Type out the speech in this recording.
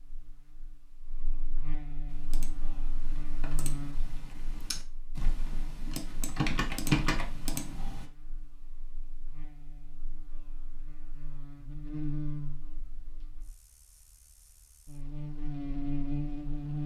(no speech)